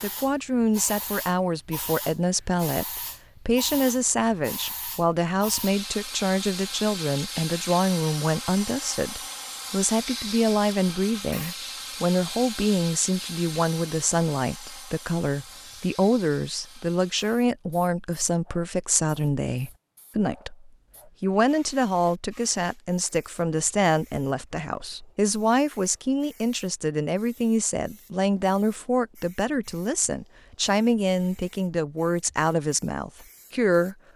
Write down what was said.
The quadroon sat for hours before Edna's pallet, patient as a savage, while the housemaid took charge of the children and the drawing room went undusted. Was happy to be alive and breathing, when her whole being seemed to be one with the sunlight, the color, the odors, the luxuriant warmth of some perfect Saturn day. Good night. He went into the hall, took his hat and stick from the stand, and left the house. His wife was keenly interested in everything he said, laying down her fork the better to listen, chiming in, taking the words out of his mouth. Cure,